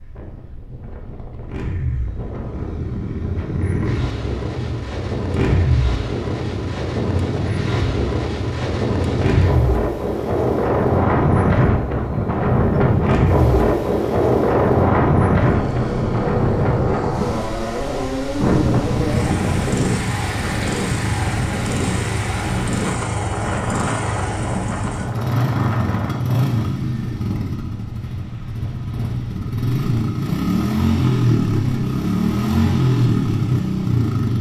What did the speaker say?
(no speech)